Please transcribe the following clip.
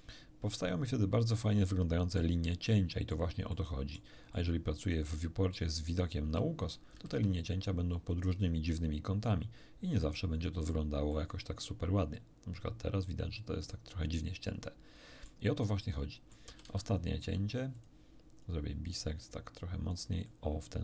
Powstają mi wtedy bardzo fajnie wyglądające linie cięcia i to właśnie o to chodzi. A jeżeli pracuję w viewporcie z widokiem na ukos, to te linie cięcia będą pod różnymi dziwnymi kątami i nie zawsze będzie to wyglądało jakoś tak super ładnie. Na przykład teraz widać, że to jest tak trochę dziwnie ścięte. I o to właśnie chodzi. Ostatnie cięcie. Zrobię bisekt tak trochę mocniej. O, w ten